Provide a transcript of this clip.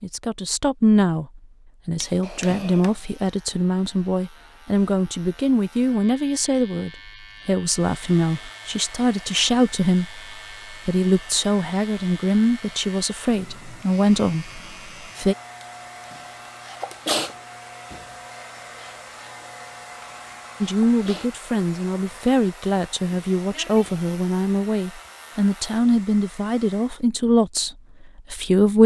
It's got to stop now. And as Hale dragged him off, he added to the mountain boy, and I'm going to begin with you whenever you say the word. Hale was laughing now. She started to shout to him, but he looked so haggard and grim that she was afraid, and went on. June will be good friends, and I'll be very glad to have you watch over her when I am away. And the town had been divided off into lots, a few of which